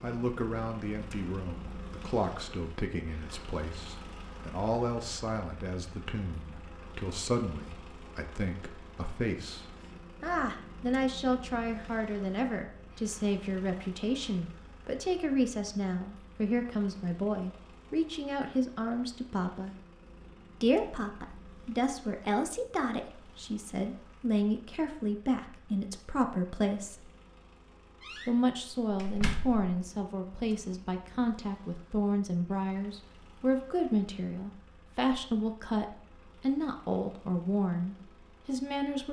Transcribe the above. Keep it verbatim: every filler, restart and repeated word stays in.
I look around the empty room, the clock still ticking in its place, and all else silent as the tune, till suddenly, I think, a face. Ah, then I shall try harder than ever to save your reputation. But take a recess now, for here comes my boy, reaching out his arms to Papa. Dear Papa, thus where Elsie thought it, she said, laying it carefully back in its proper place. Though much soiled and torn in several places by contact with thorns and briars, were of good material, fashionable cut, and not old or worn. His manners were